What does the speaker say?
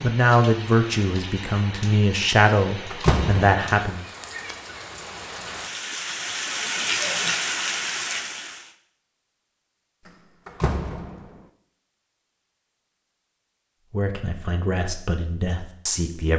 But now that virtue has become to me a shadow, and that happiness. Where can I find rest but in death? Seek the